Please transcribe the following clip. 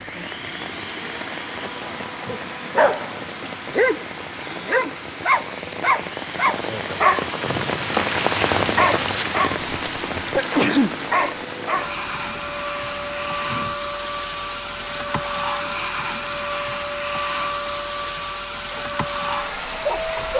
(no speech)